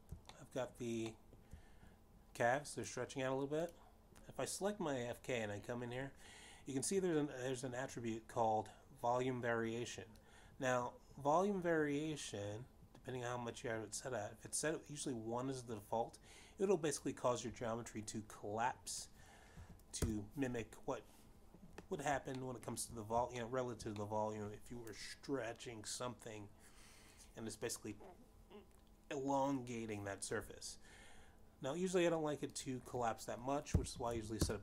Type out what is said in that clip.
I've got the calves, they're stretching out a little bit. If I select my FK and I come in here, you can see there's an attribute called volume variation. Now, volume variation, depending on how much you have it set at, if it's set at usually 1 is the default, it'll basically cause your geometry to collapse to mimic what would happen when it comes to the volume, relative to the volume if you were stretching something, and it's basically elongating that surface. Now, usually I don't like it to collapse that much, which is why I usually set it